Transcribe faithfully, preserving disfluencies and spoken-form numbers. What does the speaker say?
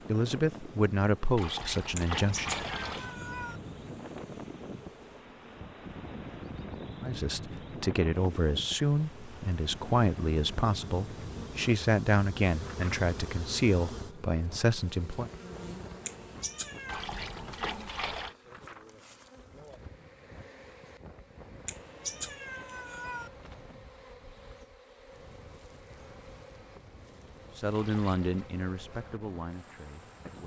Elizabeth would not oppose such an injunction. Wisest to get it over as soon and as quietly as possible, she sat down again and tried to conceal by incessant employment. Settled in London in a respectable line of trade,